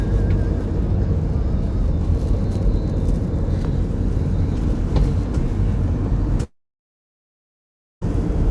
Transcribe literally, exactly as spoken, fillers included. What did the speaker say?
(no speech)